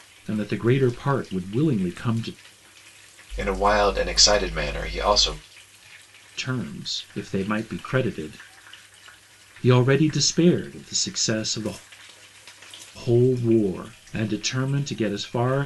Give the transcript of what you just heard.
and that the greater part would willingly come to in a wild and excited manner. He also terms, if they might be credited. He already despaired of the success of the whole war, and determined to get as far